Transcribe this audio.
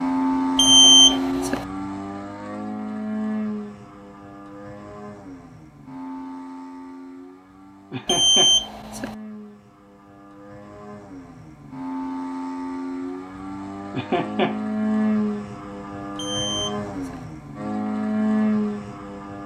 (no speech)